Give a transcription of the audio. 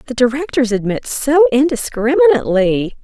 The directors admit so indiscriminately.